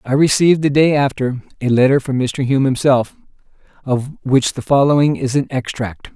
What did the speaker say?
I received the day after a letter from Mr. Hume himself, of which the following is an extract.